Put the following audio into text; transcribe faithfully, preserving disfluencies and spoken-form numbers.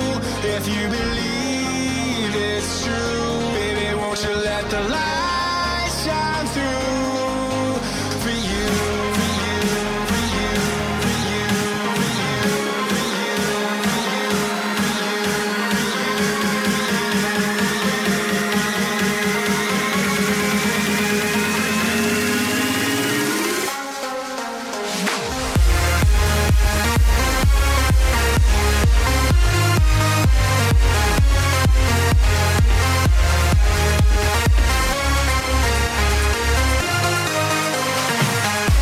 If you believe it's true, baby, won't you let the light shine through for you, for you, for you, for you, for you, for you, for